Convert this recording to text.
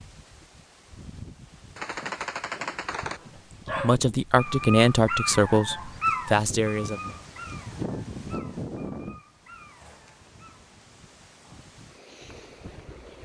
Much of the Arctic and Antarctic circles, vast areas of